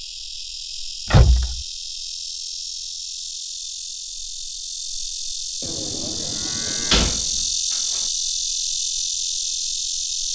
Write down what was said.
(no speech)